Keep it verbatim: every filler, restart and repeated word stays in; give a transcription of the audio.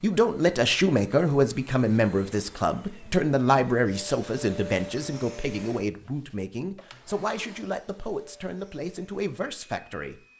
You don't let a shoemaker who has become a member of this club turn the library sofas into benches and go pegging away at boot-making, so why should you let the poets turn the place into a verse factory?